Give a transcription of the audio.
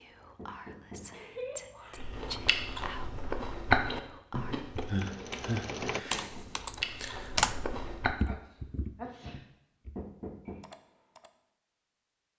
You are listening to DJ Out.